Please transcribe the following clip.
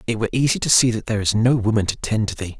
it were easy to see that there is no woman to tend to thee.